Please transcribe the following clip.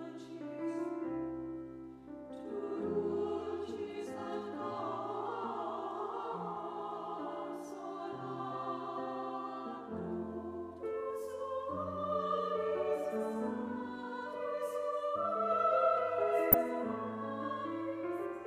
(no speech)